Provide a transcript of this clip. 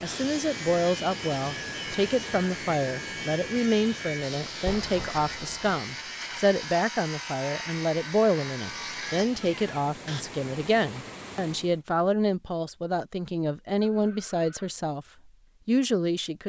As soon as it boils up well, take it from the fire, let it remain for a minute, then take off the scum. Set it back on the fire and let it boil a minute, then take it off and skim it again. And she had followed an impulse without thinking of any one besides herself. Usually she could